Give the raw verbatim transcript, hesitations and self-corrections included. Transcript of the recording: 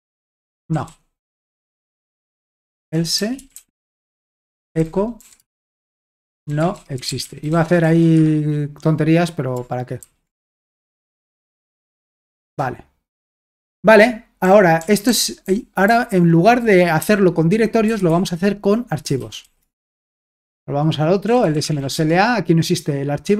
No. Else echo no existe. Iba a hacer ahí tonterías, pero ¿para qué? Vale. Vale, ahora esto es. Ahora en lugar de hacerlo con directorios, lo vamos a hacer con archivos. Vamos al otro, el S L A. Aquí no existe el archivo.